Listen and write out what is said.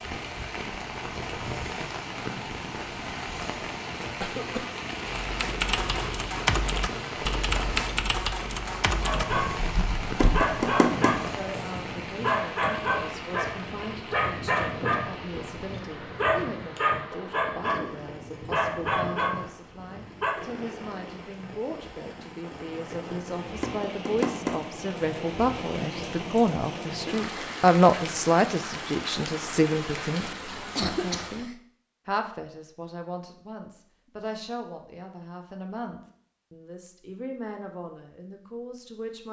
Though our occasional intercourse was confined to the exchange of mere civility, he had not even thought of Butterware as a possible partner of supply, till his mind had been brought back to the affairs of his office by the voice of Sir Raffle Buffle at the corner of the street. "I've not the slightest objection to 7%," said Catherine. "Half that is what I want at once, but I shall want the other half in a month. Enlist every man of honour in the cause to which my